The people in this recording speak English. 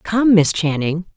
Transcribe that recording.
Come, Miss Channing.